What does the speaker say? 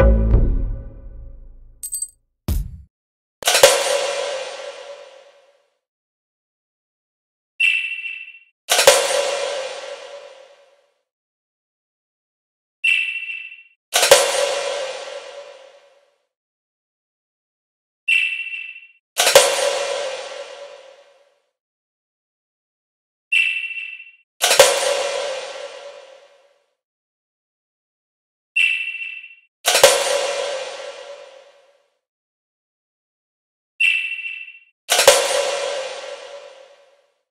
(no speech)